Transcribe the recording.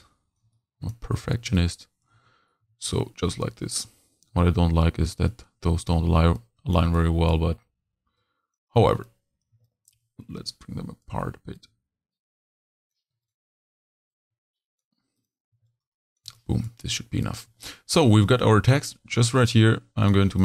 I'm a perfectionist. So just like this. What I don't like is that those don't align very well, but however, let's bring them apart a bit. Boom, this should be enough. So we've got our text just right here. I'm going to